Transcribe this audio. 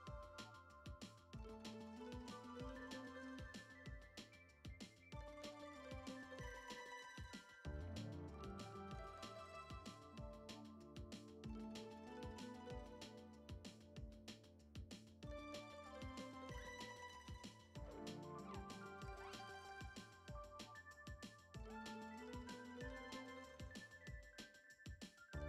(no speech)